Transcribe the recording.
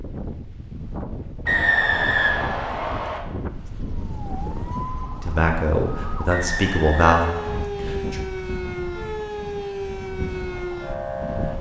Tobacco with unspeakable value.